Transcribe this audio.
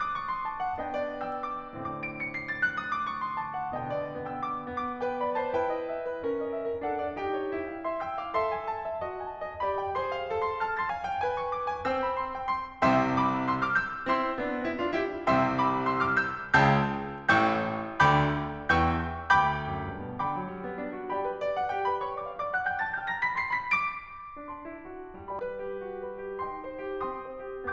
(no speech)